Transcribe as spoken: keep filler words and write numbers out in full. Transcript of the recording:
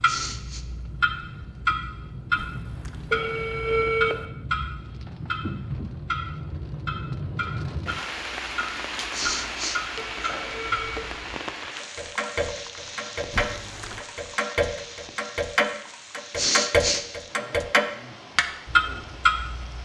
(no speech)